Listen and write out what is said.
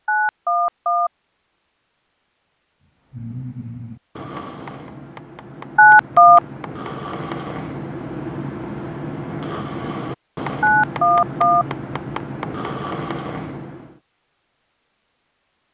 (no speech)